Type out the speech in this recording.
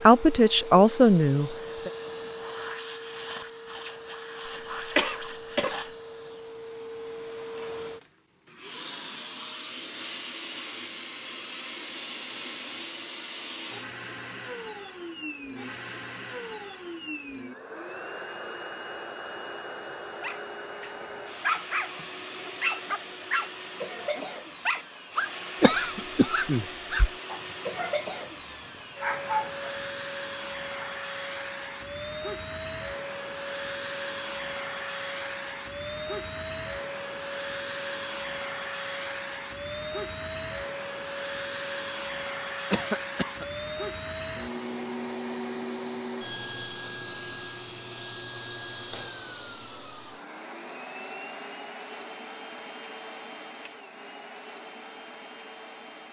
Alpatich also knew